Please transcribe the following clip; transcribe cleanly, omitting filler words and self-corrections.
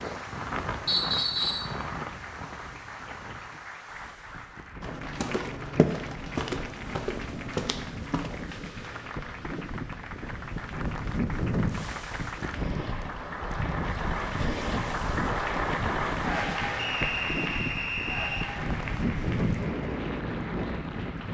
(no speech)